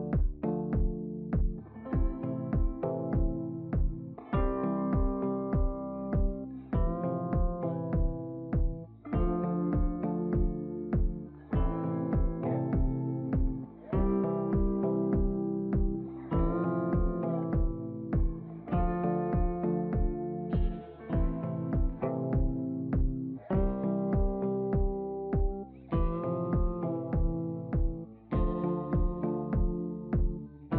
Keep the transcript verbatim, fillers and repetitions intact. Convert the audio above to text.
(no speech)